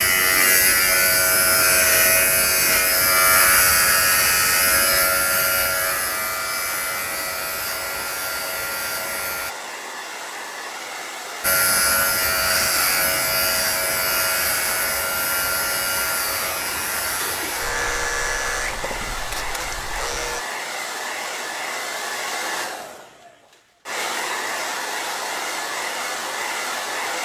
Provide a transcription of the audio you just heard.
(no speech)